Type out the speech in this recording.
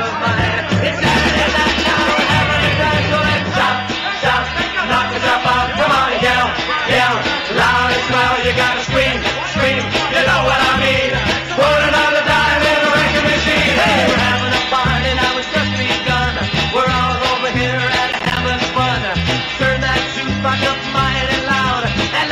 (no speech)